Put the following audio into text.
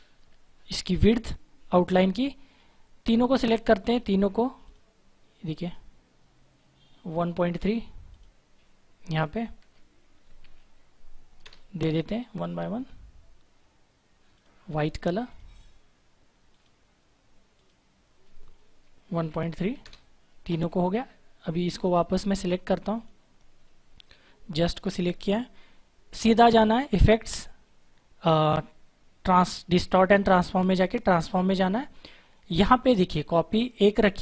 इसकी width outline की, तीनों को सिलेक्ट करते हैं, तीनों को देखिए 1.3 यहाँ पे दे देते हैं 1 by 1 वाइट कलर 1.3 तीनों को हो गया। अभी इसको वापस मैं सिलेक्ट करता हूँ, जस्ट को सिलेक्ट किया है, सीधा जाना है इफेक्ट्स डिस्टॉर्ट एंड ट्रांसफॉर्म में जाके ट्रांसफॉर्म में जाना है। यहाँ पे देखिए कॉपी एक रखी